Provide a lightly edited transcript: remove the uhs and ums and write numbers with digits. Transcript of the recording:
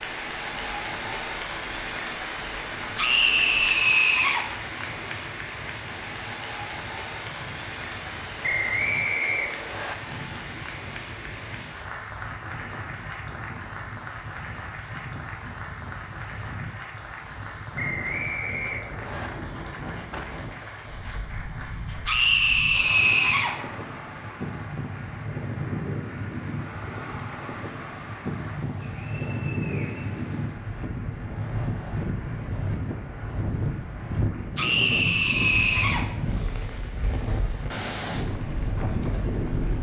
(no speech)